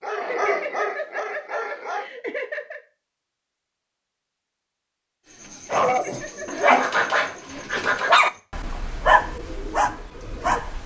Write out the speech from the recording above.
(no speech)